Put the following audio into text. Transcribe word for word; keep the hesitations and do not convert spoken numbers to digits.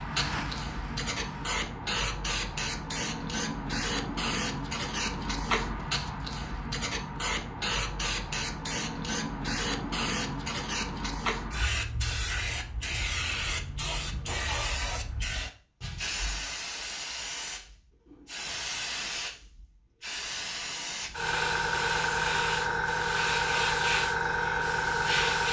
(no speech)